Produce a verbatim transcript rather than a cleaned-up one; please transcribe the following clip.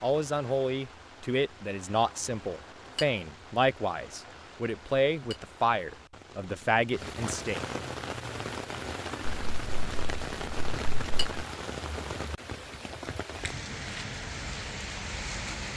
All is unholy to it that is not simple. Fain, likewise, would it play with the fire of the faggot instinct.